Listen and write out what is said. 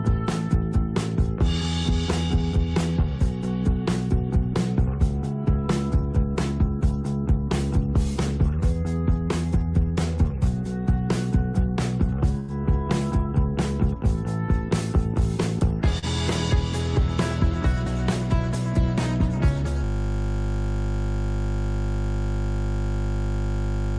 (no speech)